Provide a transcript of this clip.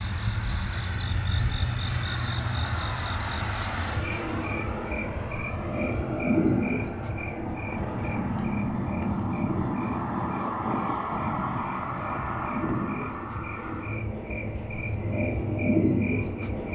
(no speech)